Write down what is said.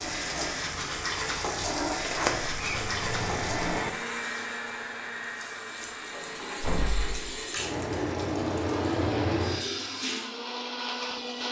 (no speech)